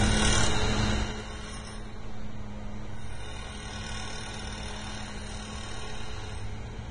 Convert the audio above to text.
(no speech)